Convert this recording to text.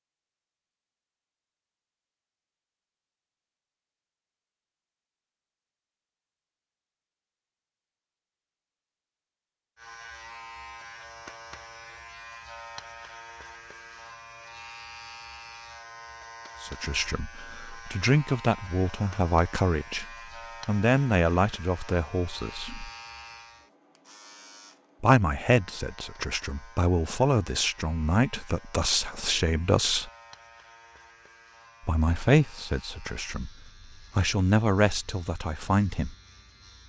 Sir Tristram, to drink of that water have I courage. And then they alighted off their horses. By my head, said Sir Tristram, I will follow this strong knight that thus hath shamed us. By my faith, said Sir Tristram, I shall never rest till that I find him.